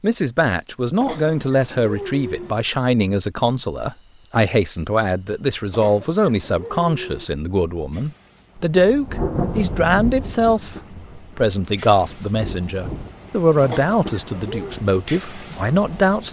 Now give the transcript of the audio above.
Mrs. Bat was not going to let her retrieve it by shining as a consoler. I hasten to add that this resolve was only subconscious in the good woman. "The Duke? He's drowned himself," presently gasped the messenger. There were a doubt as to the Duke's motive. Why not doubts